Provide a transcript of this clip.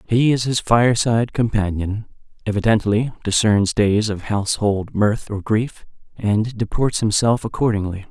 He is his fireside companion, evidently discerns days of household mirth or grief, and deports himself accordingly.